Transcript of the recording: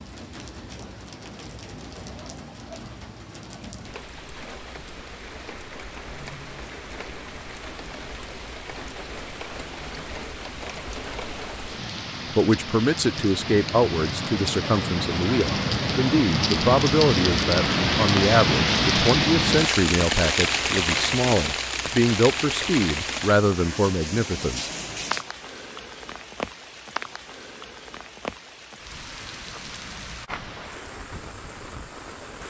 but which permits it to escape outwards to the circumference of the wheel. Indeed, the probability is that, on the average, the 20th century mail packet will be smaller, being built for speed rather than for magnificence.